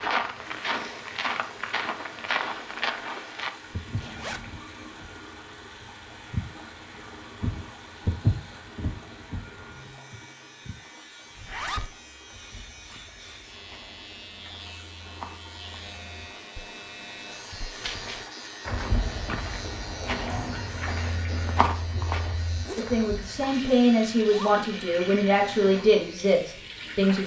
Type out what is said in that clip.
With the champagne as he was wont to do when it actually did exist. Things